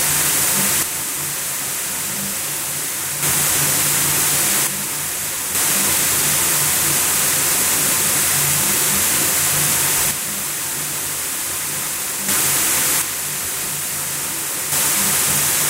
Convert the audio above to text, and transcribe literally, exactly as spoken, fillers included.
(no speech)